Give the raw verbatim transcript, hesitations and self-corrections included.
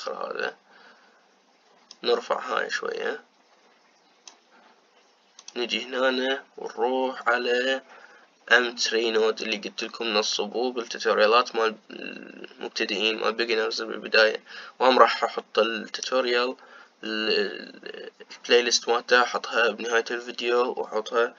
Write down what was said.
هذا نرفع هاي شوية، نجي هنا ونروح على ام ثري نود اللي قلت لكم نصبوه بالتوتوريالات مال المبتدئين مال بيجنرز بالبداية، وهم راح احط التوتوريال البلاي ليست مالته احطها بنهاية الفيديو واحطها